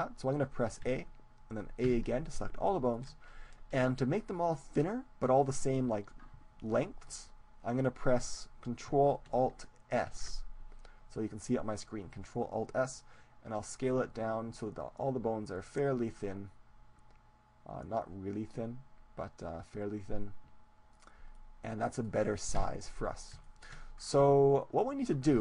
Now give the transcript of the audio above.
So I'm going to press A and then A again to select all the bones. And to make them all thinner but all the same like lengths, I'm going to press Control-Alt-S. So you can see it on my screen, Control-Alt-S, and I'll scale it down so that all the bones are fairly thin. Not really thin, but fairly thin. And that's a better size for us. So what we need to do